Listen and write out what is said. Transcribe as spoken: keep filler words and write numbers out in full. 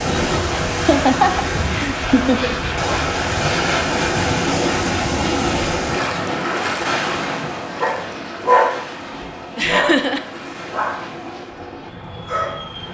(no speech)